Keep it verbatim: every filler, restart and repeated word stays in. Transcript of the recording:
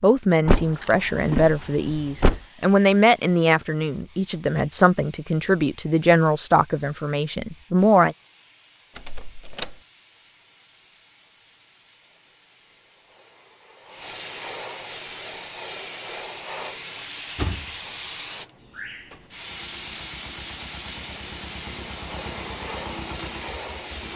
Both men seemed fresher and better for the ease, and when they met in the afternoon, each of them had something to contribute to the general stock of information. The more I...